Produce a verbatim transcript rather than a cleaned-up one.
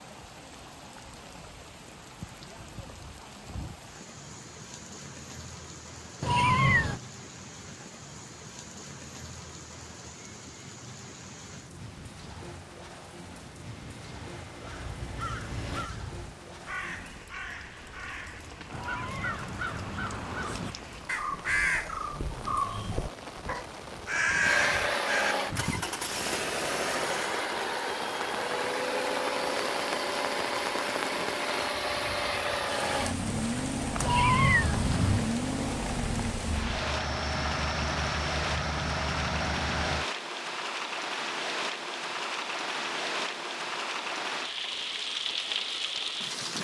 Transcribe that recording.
(no speech)